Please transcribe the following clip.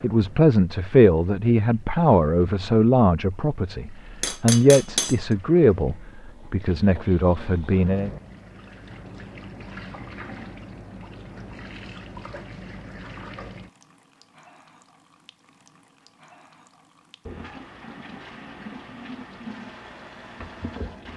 It was pleasant to feel that he had power over so large a property, and yet disagreeable, because Nekhludoff had been